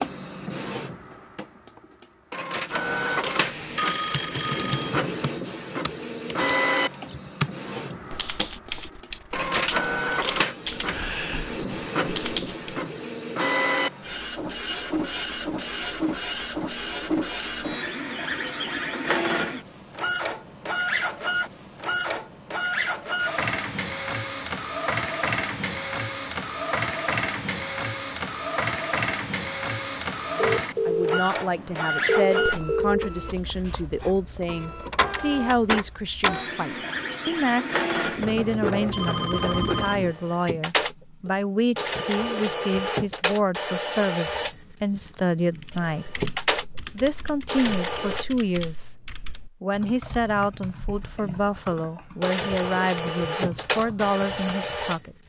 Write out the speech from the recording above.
Not like to have it said in contradistinction to the old saying, "See how these Christians fight." He next made an arrangement with a retired lawyer, by which he received his board for service and studied nights. This continued for 2 years. When he set out on foot for Buffalo, where he arrived with just $4 in his pocket,